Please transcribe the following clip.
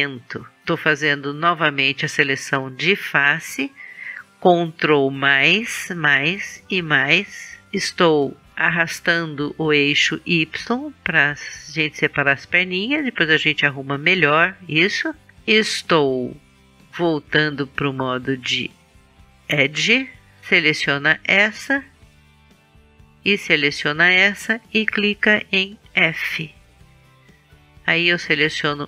Estou fazendo novamente a seleção de face, Ctrl mais e mais, estou arrastando o eixo Y para a gente separar as perninhas, depois a gente arruma melhor isso. Estou voltando para o modo de Edge, seleciona essa e clica em F. Aí eu seleciono